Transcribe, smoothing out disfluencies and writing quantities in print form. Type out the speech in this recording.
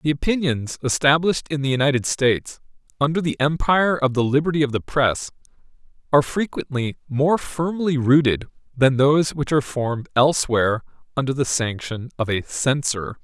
The opinions established in the United States under the empire of the liberty of the press are frequently more firmly rooted than those which are formed elsewhere under the sanction of a censor.